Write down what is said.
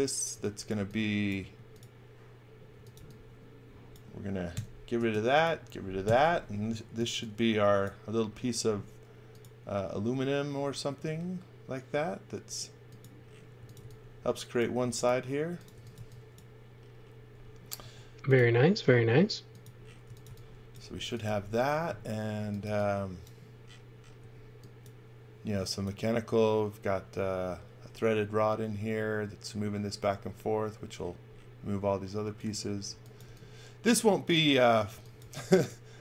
this. That's going to be, we're going to get rid of that, and this should be a little piece of aluminum or something like that. That's helps create one side here. Very nice, very nice. So we should have that, and you know, some mechanical. We've got a threaded rod in here that's moving this back and forth, which will move all these other pieces. This won't be